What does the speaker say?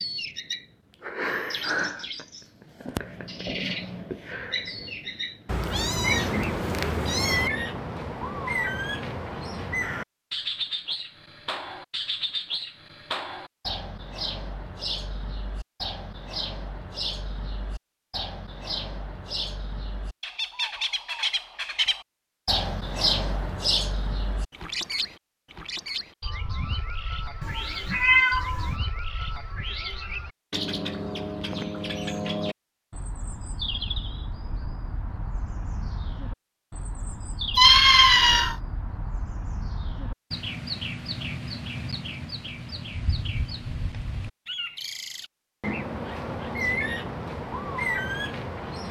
(no speech)